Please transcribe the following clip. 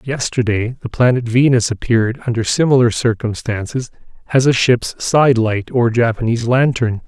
Yesterday, the planet Venus appeared under similar circumstances as a ship's sidelight or Japanese lantern.